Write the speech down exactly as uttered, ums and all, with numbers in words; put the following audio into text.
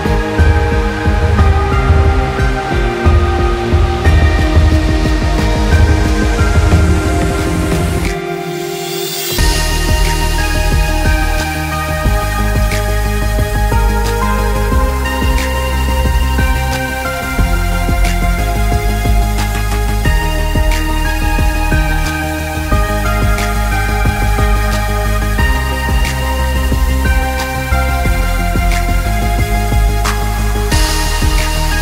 (no speech)